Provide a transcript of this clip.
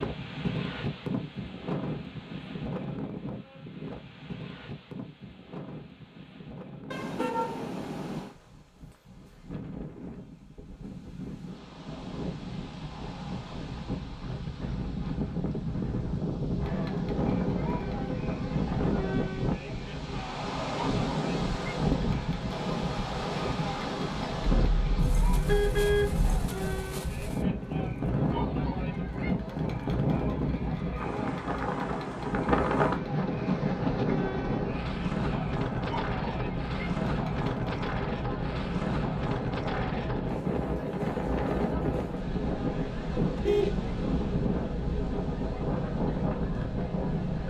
(no speech)